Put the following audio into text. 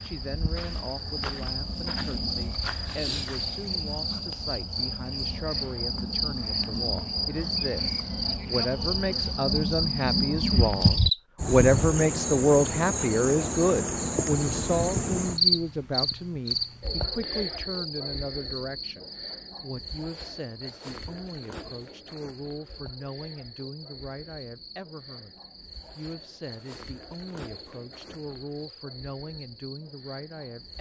She then ran off with a laugh and a curtsy, and was soon lost to sight behind the shrubbery at the turning of the walk. It is this: whatever makes others unhappy is wrong, whatever makes the world happier is good. When he saw whom he was about to meet, he quickly turned in another direction. What you have said is the only approach to a rule for knowing and doing the right I have ever heard. You have said is the only approach to a rule for knowing and doing the right I have